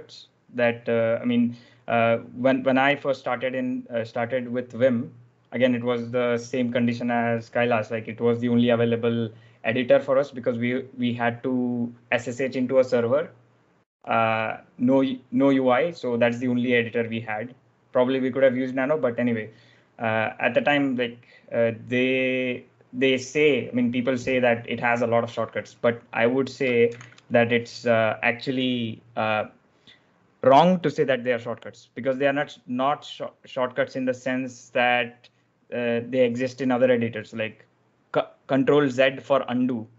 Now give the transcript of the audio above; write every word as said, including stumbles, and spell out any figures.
that uh, I mean, uh, when when I first started in uh, started with Vim, again it was the same condition as Kailash. Like it was the only available editor for us because we we had to S S H into a server. Uh, no no U I, so that's the only editor we had. Probably we could have used Nano, but anyway, uh, at the time, like uh, they they say, I mean, people say that it has a lot of shortcuts, but I would say that it's uh, actually uh, wrong to say that they are shortcuts, because they are not not sh shortcuts in the sense that uh, they exist in other editors, like Control Z for undo.